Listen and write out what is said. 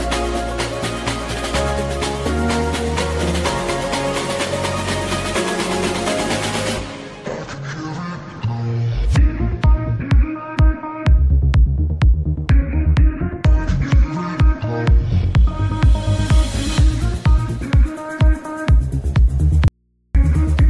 (no speech)